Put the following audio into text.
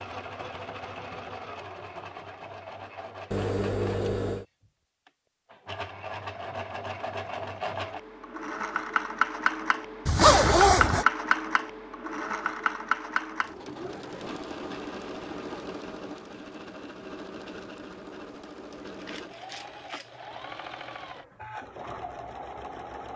(no speech)